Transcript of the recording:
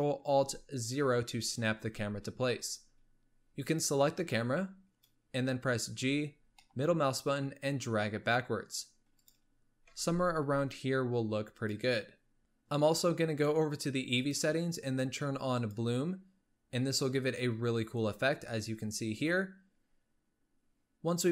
Ctrl-Alt-0 to snap the camera to place. You can select the camera and then press G, middle mouse button, and drag it backwards. Somewhere around here will look pretty good. I'm also going to go over to the Eevee settings and then turn on bloom, and this will give it a really cool effect, as you can see here. Once we